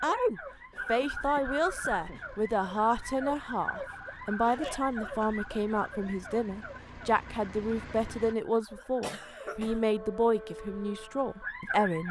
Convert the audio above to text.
Oh, faith I will, sir, with a heart and a half. And by the time the farmer came out from his dinner, Jack had the roof better than it was before, for he made the boy give him new straw. Erin